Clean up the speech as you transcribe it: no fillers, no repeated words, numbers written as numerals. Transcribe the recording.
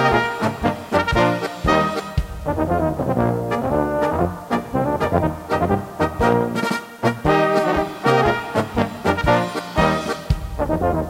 (no speech)